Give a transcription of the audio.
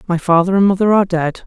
My father and mother are dead.